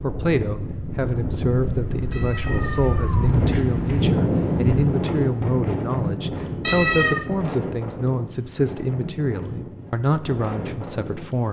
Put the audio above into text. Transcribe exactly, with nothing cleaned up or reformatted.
For Plato, having observed that the intellectual soul has an immaterial nature and an immaterial mode of knowledge, held that the forms of things known subsist immaterially, are not derived from separate forms.